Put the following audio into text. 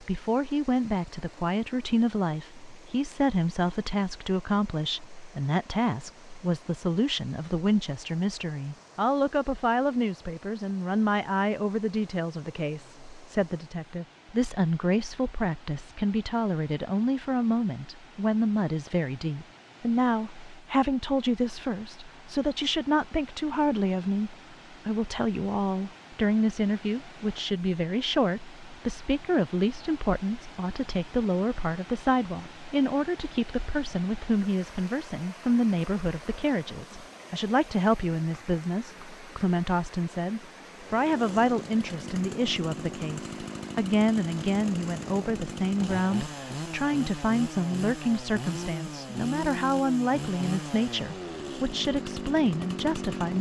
Before he went back to the quiet routine of life, he set himself a task to accomplish, and that task was the solution of the Winchester mystery. "I'll look up a file of newspapers and run my eye over the details of the case," said the detective. This ungraceful practice can be tolerated only for a moment, when the mud is very deep. "And now, having told you this first, so that you should not think too hardly of me, I will tell you all." During this interview, which should be very short, the speaker of least importance ought to take the lower part of the sidewalk, in order to keep the person with whom he is conversing from the neighborhood of the carriages. "I should like to help you in this business," Clement Austin said, "for I have a vital interest in the issue of the case." Again and again he went over the same ground, trying to find some lurking circumstance, no matter how unlikely in its nature, which should explain and justify